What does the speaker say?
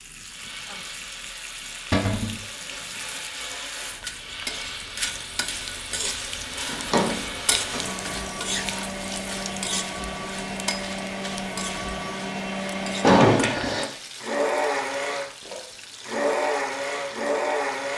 (no speech)